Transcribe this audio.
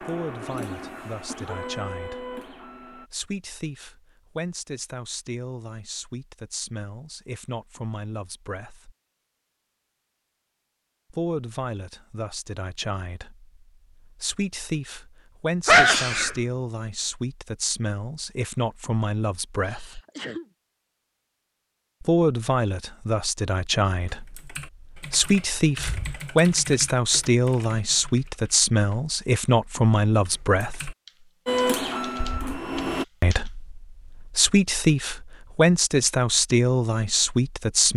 Poor violet, thus did I chide. Sweet thief, whence didst thou steal thy sweet that smells, if not from my love's breath? Forward violet, thus did I chide. Sweet thief, whence didst thou steal thy sweet that smells, if not from my love's breath? Forward violet, thus did I chide. Sweet thief, whence didst thou steal thy sweet that smells, if not from my love's breath? Sweet thief, whence didst thou steal thy sweet that smells?